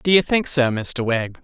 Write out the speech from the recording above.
Do you think so, Mr. Wegg?